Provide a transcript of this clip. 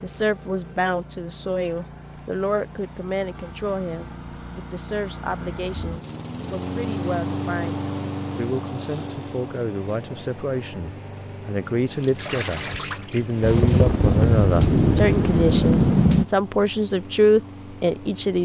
The serf was bound to the soil. The Lord could command and control him, but the serf's obligations were pretty well defined. We will consent to forego the right of separation and agree to live together, even though we love one another. Certain conditions, some portions of truth, and each of these